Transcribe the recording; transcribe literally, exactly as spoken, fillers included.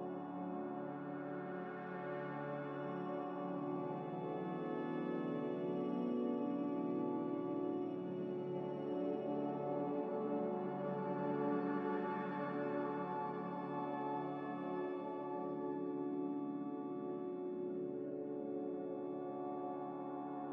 (no speech)